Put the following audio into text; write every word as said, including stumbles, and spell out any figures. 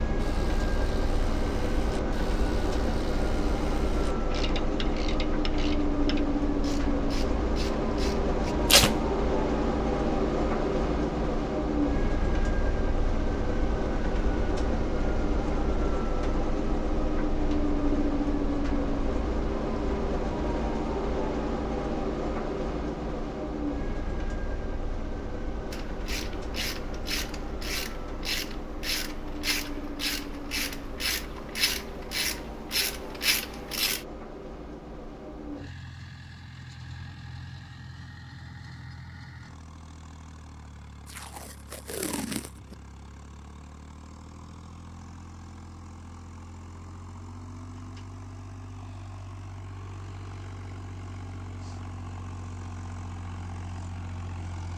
(no speech)